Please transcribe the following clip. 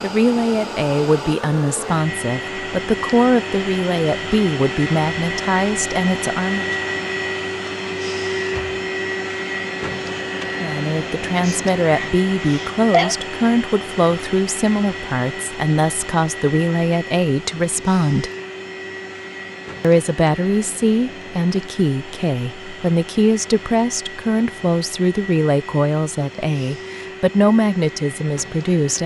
The relay at A would be unresponsive, but the core of the relay at B would be magnetized and its armature if the transmitter at B be closed, current would flow through similar parts and thus cause the relay at A to respond. There is a battery C and a key K. When the key is depressed, current flows through the relay coils at A, but no magnetism is produced.